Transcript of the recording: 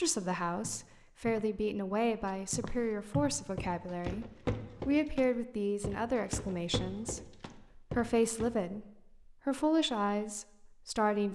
mistress of the house, fairly beaten away by superior force of vocabulary, reappeared with these and other exclamations, her face livid, her foolish eyes starting